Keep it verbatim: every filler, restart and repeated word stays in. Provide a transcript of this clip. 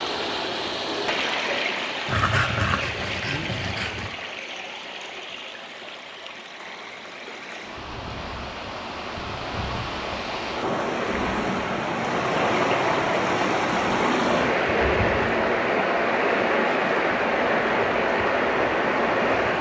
(no speech)